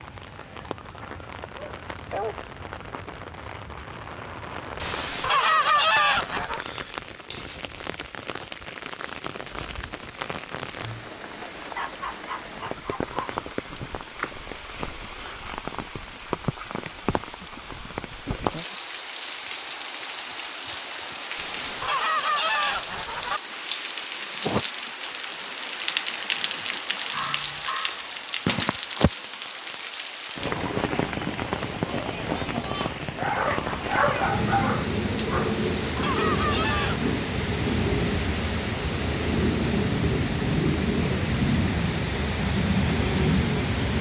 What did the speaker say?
(no speech)